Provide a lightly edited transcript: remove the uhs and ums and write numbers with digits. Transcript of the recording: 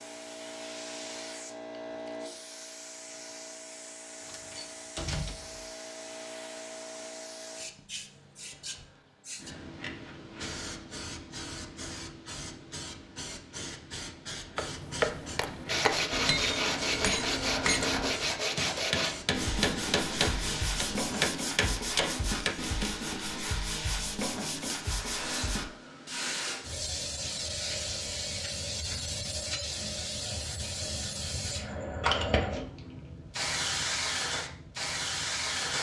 (no speech)